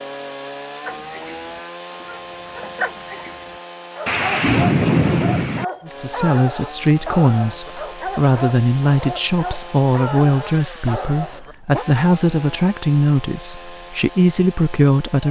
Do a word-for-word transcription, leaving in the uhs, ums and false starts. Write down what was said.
The sellers at street corners, rather than in lighted shops or of well-dressed people, at the hazard of attracting notice, she easily procured at a